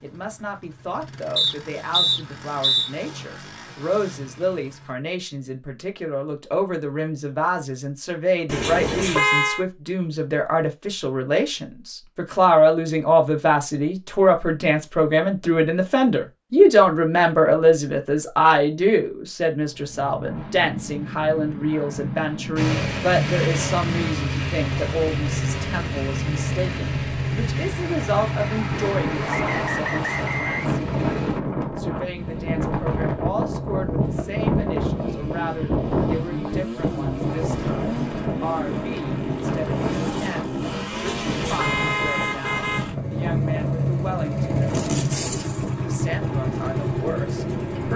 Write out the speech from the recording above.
It must not be thought, though, that they ousted the flowers of nature. Roses, lilies, carnations in particular, looked over the rims of vases and surveyed the bright leaves and swift dooms of their artificial relations. For Clara, losing all vivacity, tore up her dance program and threw it in the fender. "You don't remember Elizabeth as I do," said Mr. Salvin, dancing Highland reels at Banchory. "But there is some reason to think that old Mrs. Temple was mistaken." "Which is the result of enjoying yourself," said Miss Lansing, surveying the dance program. All scored with the same initials, or rather, they were different ones this time. R.B. instead of M. Richard Crockett broke down, the young man with the Wellington. "You Sandbrook are the worst."